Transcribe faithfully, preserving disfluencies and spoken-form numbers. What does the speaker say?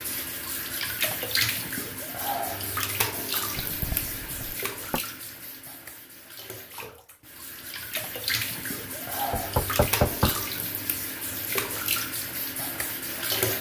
(no speech)